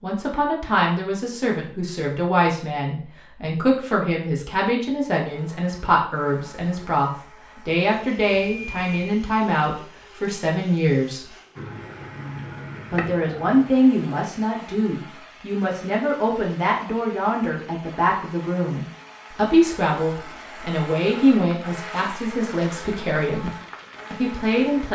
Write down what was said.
Once upon a time there was a servant who served a wise man, and cooked for him his cabbage and his onions and his pot herbs and his broth, day after day, time in and time out, for 7 years. "But there is one thing you must not do. You must never open that door yonder at the back of the room." Up he scrabbled, and away he went as fast as his legs could carry him. He played and played.